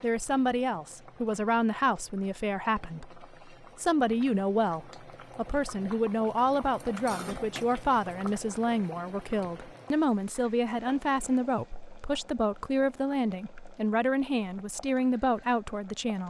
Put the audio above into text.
There is somebody else who was around the house when the affair happened. Somebody you know well. A person who would know all about the drug with which your father and Mrs. Langmore were killed. In a moment, Sylvia had unfastened the rope, pushed the boat clear of the landing, and rudder in hand was steering the boat out toward the channel.